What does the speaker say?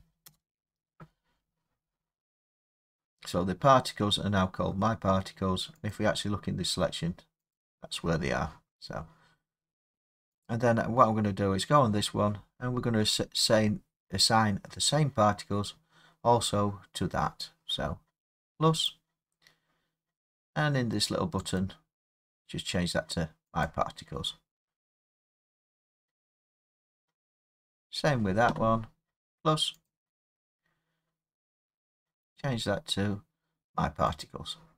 So the particles are now called my particles. If we actually look in this selection, that's where they are. So, and then what I'm going to do is go on this one, and we're going to assign the same particles also to that. So plus, and in this little button, just change that to my particles. Same with that one, plus, change that to my particles.